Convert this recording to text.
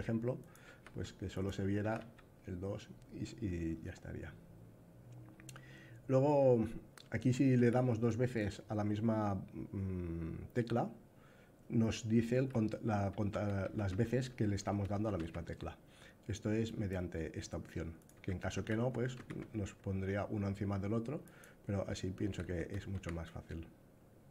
ejemplo, pues que solo se viera el 2 y ya estaría. Luego, aquí si le damos 2 veces a la misma tecla, nos dice las veces que le estamos dando a la misma tecla. Esto es mediante esta opción, que en caso que no, pues nos pondría uno encima del otro, pero así pienso que es mucho más fácil.